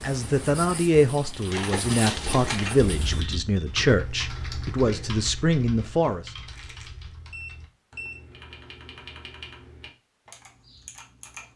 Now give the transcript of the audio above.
As the Thénardier hostelry was in that part of the village which is near the church, it was to the spring in the forest.